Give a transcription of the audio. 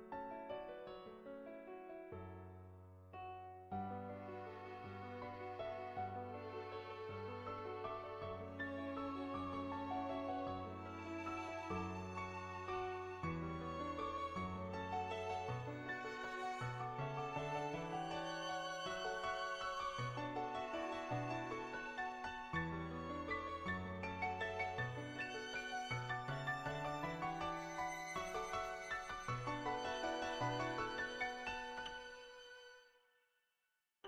(no speech)